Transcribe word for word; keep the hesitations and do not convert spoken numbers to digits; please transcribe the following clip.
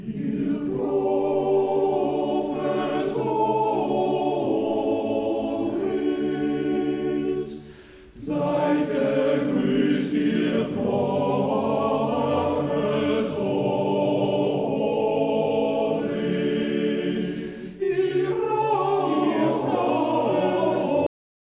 (no speech)